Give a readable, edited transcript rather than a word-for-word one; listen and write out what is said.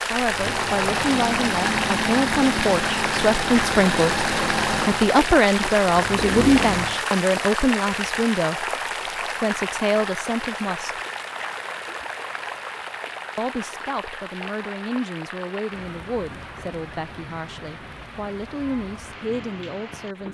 However, by looking right and left, I came upon a porch, swept and sprinkled. At the upper end thereof was a wooden bench under an open lattice window, whence exhaled a scent of musk. "All be scalped by the murdering Injuns who are waiting in the wood," said old Becky harshly, while little Eunice hid in the old servant's